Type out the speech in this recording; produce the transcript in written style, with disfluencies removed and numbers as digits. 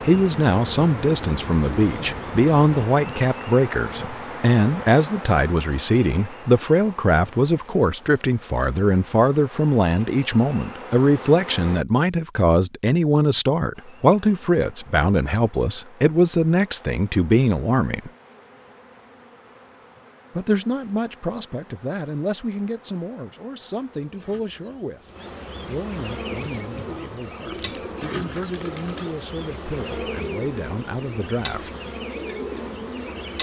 He was now some distance from the beach, beyond the white-capped breakers, and as the tide was receding, the frail craft was of course drifting farther and farther from land each moment, a reflection that might have caused anyone a start, while to Fritz, bound and helpless, it was the next thing to being alarming. "But there's not much prospect of that unless we can get some oars or something to pull ashore with." Rolling up one end of the old part, he converted it into a sort of pillow and lay down out of the draft.